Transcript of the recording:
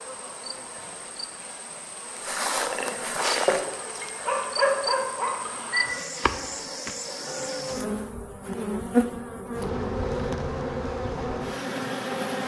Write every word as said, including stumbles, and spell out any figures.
(no speech)